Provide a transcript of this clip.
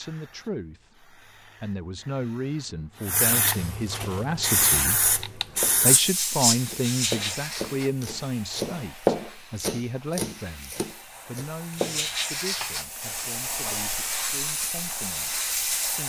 and the truth, and there was no reason for doubting his veracity, they should find things exactly in the same state as he had left them, for no new expedition had gone to lose extreme confidence